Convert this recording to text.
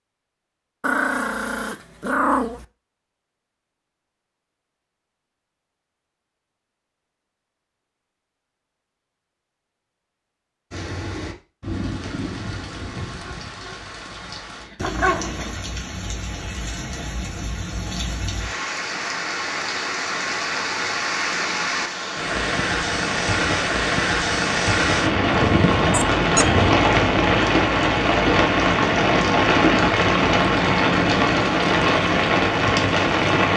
(no speech)